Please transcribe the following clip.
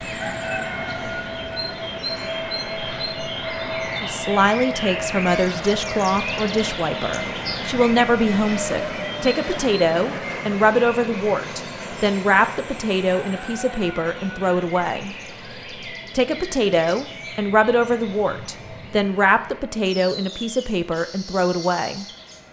She slyly takes her mother's dishcloth or dish wiper. She will never be homesick. Take a potato and rub it over the wart. Then wrap the potato in a piece of paper and throw it away. Take a potato and rub it over the wart. Then wrap the potato in a piece of paper and throw it away.